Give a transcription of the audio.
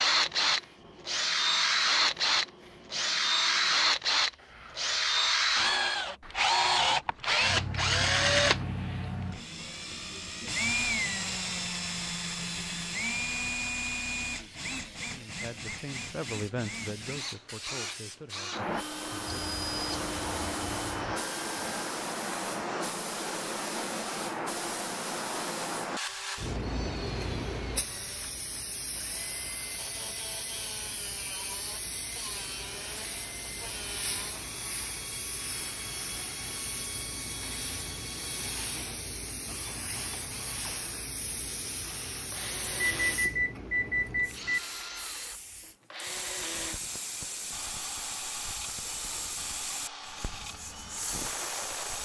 Had the same several events that Joseph foretold they should have.